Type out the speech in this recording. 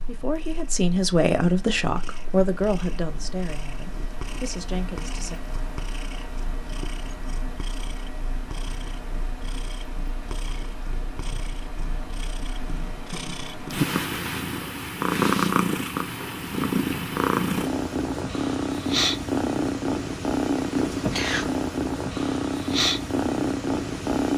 Before he had seen his way out of the shock, or the girl had done staring at him, Mrs. Jenkins descended.